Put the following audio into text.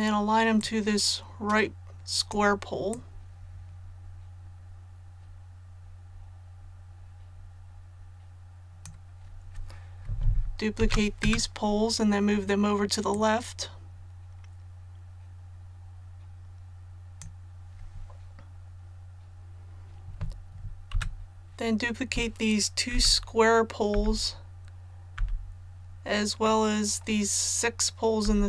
and align them to this right square pole. Duplicate these poles and then move them over to the left. Then duplicate these 2 square poles as well as these 6 poles in the